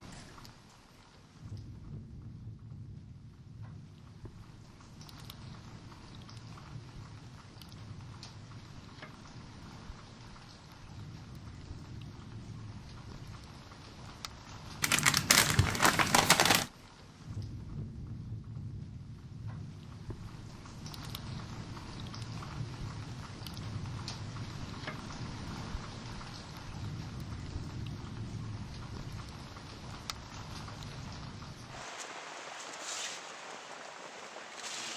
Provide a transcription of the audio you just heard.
(no speech)